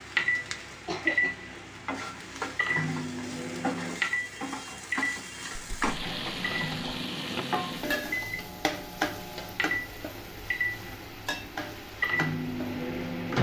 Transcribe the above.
(no speech)